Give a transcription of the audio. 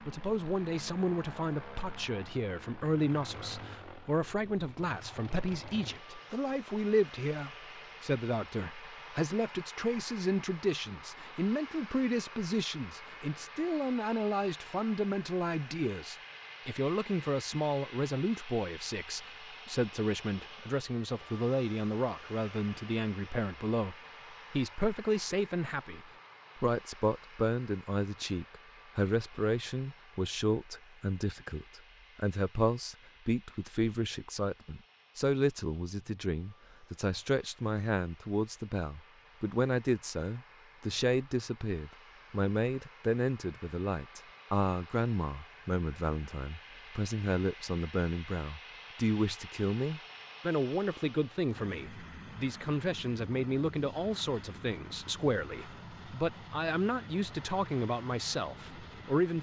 But suppose one day someone were to find a potsherd here from early Knossos, or a fragment of glass from Pepi's Egypt. The life we lived here, said the doctor, has left its traces in traditions, in mental predispositions, in still unanalyzed fundamental ideas. If you're looking for a small, resolute boy of 6, said Sir Richmond, addressing himself to the lady on the rock rather than to the angry parent below, he's perfectly safe and happy. Bright spot burned in either cheek. Her respiration was short and difficult, and her pulse beat with feverish excitement. So little was it a dream that I stretched my hand towards the bell, but when I did so, the shade disappeared. My maid then entered with a light. "Ah, Grandma," murmured Valentine, pressing her lips on the burning brow. "Do you wish to kill me?" Been a wonderfully good thing for me. These confessions have made me look into all sorts of things, squarely. But I'm not used to talking about myself, or even